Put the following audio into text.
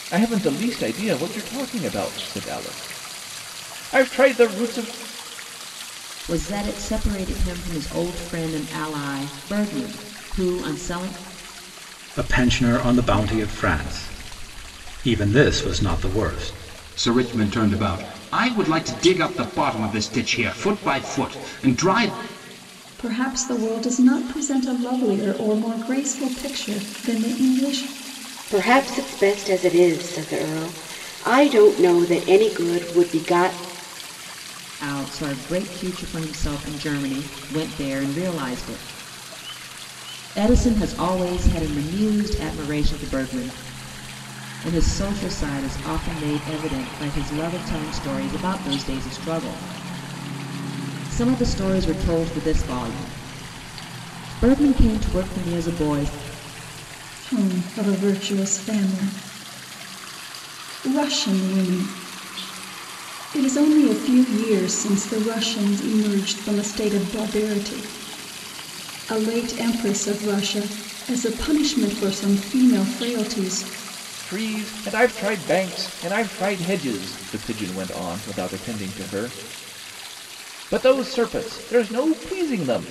I haven't the least idea what you're talking about, said Alice. I've tried the roots of... Was that it separated him from his old friend and ally, Bergman, who, on selling... A pensioner on the bounty of France. Even this was not the worst. Sir Richmond turned about. I would like to dig up the bottom of this ditch here, foot by foot, and drive... Perhaps the world does not present a lovelier or more graceful picture than the English... Perhaps it's best as it is, said the Earl. I don't know that any good would be got... Al saw a great future for himself in Germany, went there and realized it. Edison has always had an amused admiration for Bergman, and his social side is often made evident by his love of telling stories about those days of struggle. Some of the stories were told for this volume. Bergman came to work for me as a boy, home of a virtuous family. Russian women. It is only a few years since the Russians emerged from a state of barbarity. A late empress of Russia, as a punishment for some female frailties. Trees, and I've tried banks, and I've tried hedges, the pigeon went on without attending to her. But those serpents, there's no pleasing them.